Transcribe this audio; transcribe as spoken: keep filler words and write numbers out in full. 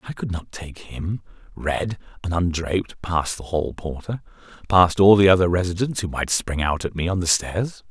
I could not take him, red and undraped, past the hall porter, past all the other residents who might spring out at me on the stairs.